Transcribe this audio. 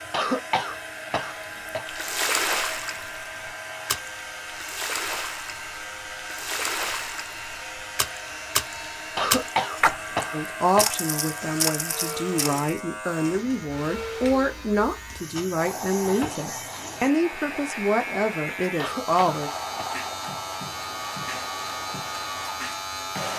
It's optional with them whether to do right and earn the reward or not to do right and lose it. Any purpose whatever, it is always